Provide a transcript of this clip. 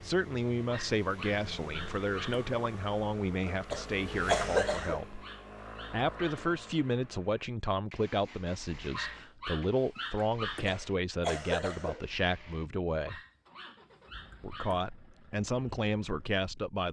Certainly we must save our gasoline, for there is no telling how long we may have to stay here and call for help. After the first few minutes of watching Tom click out the messages, the little throng of castaways that had gathered about the shack moved away. Were caught, and some clams were cast up by